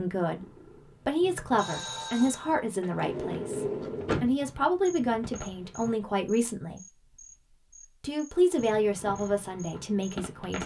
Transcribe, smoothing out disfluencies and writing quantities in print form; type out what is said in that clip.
good. But he is clever, and his heart is in the right place, and he has probably begun to paint only quite recently. Do please avail yourself of a Sunday to make his acquaintance.